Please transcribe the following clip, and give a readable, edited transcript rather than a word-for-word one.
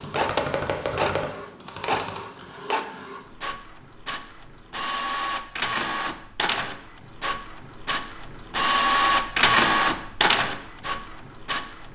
(no speech)